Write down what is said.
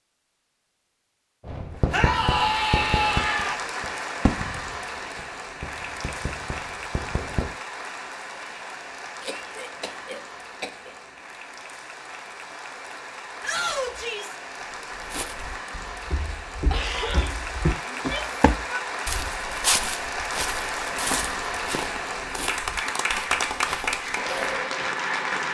(no speech)